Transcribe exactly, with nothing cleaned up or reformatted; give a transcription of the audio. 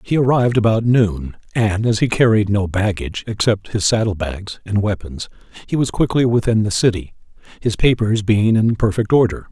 He arrived about noon, and as he carried no baggage except his saddlebags and weapons, he was quickly within the city, his papers being in perfect order.